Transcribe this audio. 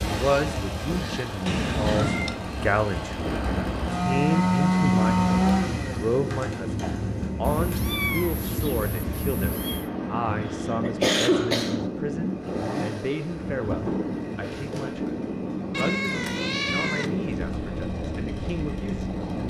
was the Egyptian called gallantry. Came into my home, drove my husband onto the cruel sword and killed him. I saw Mr. Esmond in prison and bade him farewell. I take much rugged and on my knees asked for justice, and the king refused.